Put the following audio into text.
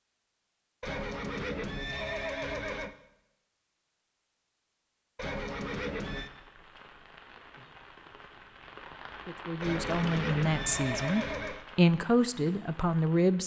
which were used only in that season, and coasted upon the ribs